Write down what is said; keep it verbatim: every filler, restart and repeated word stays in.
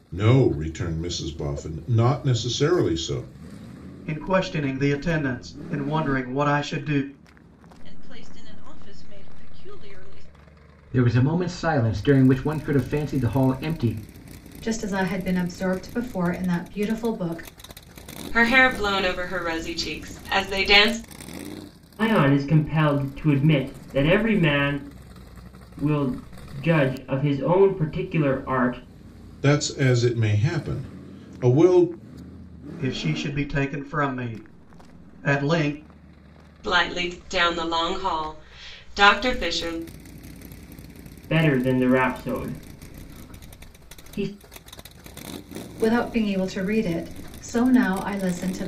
No, returned Missus Boffin, not necessarily so. In questioning the attendants and wondering what I should do. And placed in an office made peculiarly. There was a moment's silence during which one could have fancied the hall empty. Just as I had been absorbed before in that beautiful book. Her hair blown over her rosy cheeks as they danced. Ion is compelled to admit that every man will judge of his own particular art. That's as it may happen. A will... If she should be taken from me. At length... Lightly down the long hall, Doctor Fisher... Better than the rhapsode. He... Without being able to read it, so now I listen to